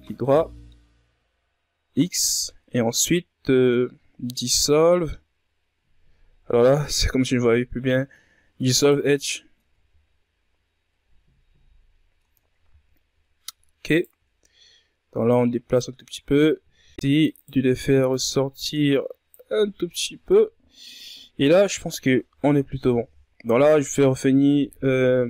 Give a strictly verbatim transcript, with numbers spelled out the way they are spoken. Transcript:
clic droit, X, et ensuite euh, dissolve. Alors là, c'est comme si je voyais plus bien. Dissolve edge. Ok. Donc là, on déplace un tout petit peu. Ici, de les faire ressortir un tout petit peu. Et là, je pense que on est plutôt bon. Donc là, je vais refinir euh,